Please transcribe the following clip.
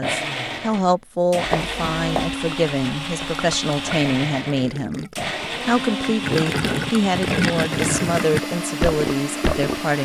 how helpful and fine and forgiving his professional training had made him. How completely he had ignored the smothered incivilities of their parting